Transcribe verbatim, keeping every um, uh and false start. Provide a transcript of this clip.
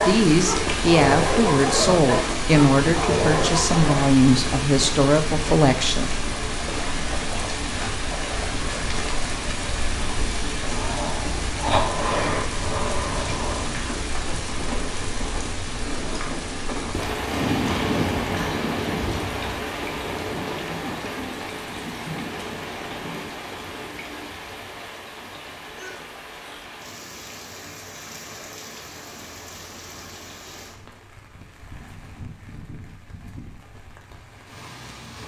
These, he afterwards sold in order to purchase some volumes of historical collection.